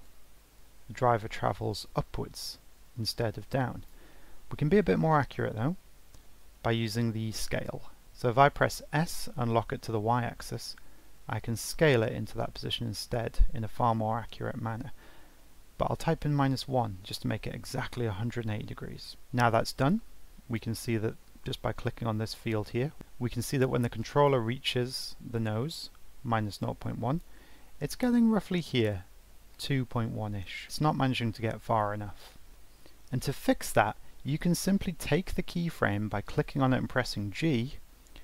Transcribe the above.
the driver travels upwards instead of down. We can be a bit more accurate though by using the scale. So if I press S and lock it to the y-axis, I can scale it into that position instead in a far more accurate manner. But I'll type in -1 just to make it exactly 180 degrees. Now that's done, we can see that just by clicking on this field here, we can see that when the controller reaches the nose, -0.1, it's getting roughly here, 2.1-ish. It's not managing to get far enough. And to fix that, you can simply take the keyframe by clicking on it and pressing G,